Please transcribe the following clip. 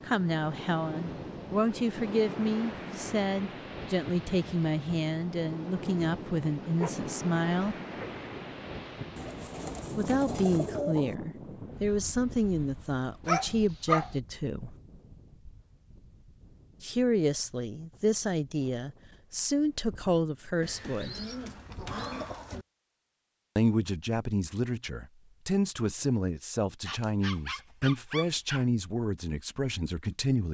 "Come now, Helen, won't you forgive me?" he said, gently taking my hand and looking up with an innocent smile. Without being clear, there was something in the thought which he objected to. Curiously, this idea soon took hold of Hurstwood. Language of Japanese literature tends to assimilate itself to Chinese, and fresh Chinese words and expressions are continually